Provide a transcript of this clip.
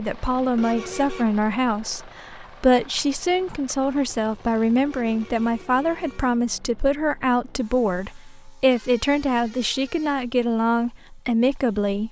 that Paula might suffer in our house, but she soon consoled herself by remembering that my father had promised to put her out to board if it turned out that she could not get along amicably